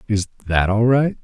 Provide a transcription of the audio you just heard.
Is that all right?